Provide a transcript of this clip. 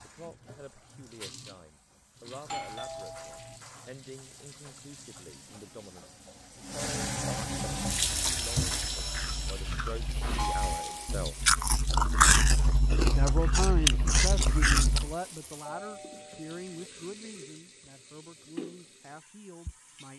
The plot had a peculiar shine, a rather elaborate one, ending inconclusively in the dominant, by the stroke of the hour itself. Several times discussed using Colette, but the latter, fearing with good reason that Herbert Gloom's half-healed might